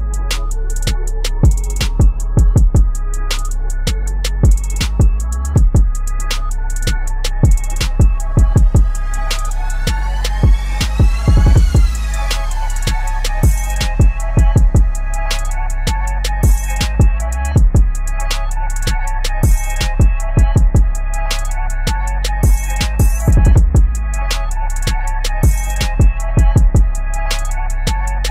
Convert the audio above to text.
(no speech)